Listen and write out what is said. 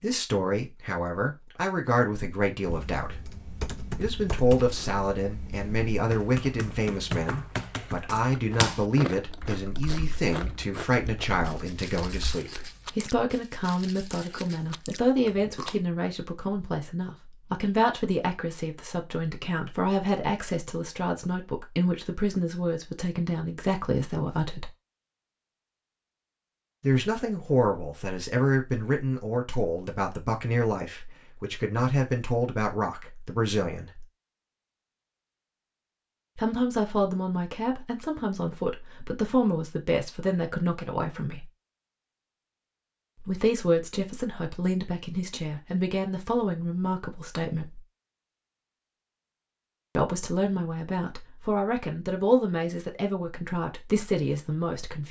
This story, however, I regard with a great deal of doubt. It has been told of Saladin and many other wicked and famous men, but I do not believe it is an easy thing to frighten a child into going to sleep. He spoke in a calm and methodical manner, as though the events which he narrated were commonplace enough. I can vouch for the accuracy of the subjoined account, for I have had access to Lestrade's notebook, in which the prisoner's words were taken down exactly as they were uttered. There is nothing horrible that has ever been written or told about the buccaneer life which could not have been told about Rock, the Brazilian. Sometimes I followed them on my cab, and sometimes on foot, but the former was the best, for then they could not get away from me. With these words, Jefferson Hope leaned back in his chair and began the following remarkable statement. My job was to learn my way about, for I reckon that of all the mazes that ever were contrived, this city is the most confused.